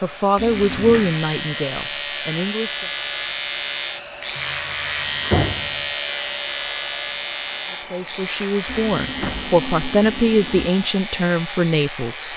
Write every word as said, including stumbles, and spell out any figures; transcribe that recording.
Her father was William Nightingale, an English the place where she was born, for Parthenope is the ancient term for Naples.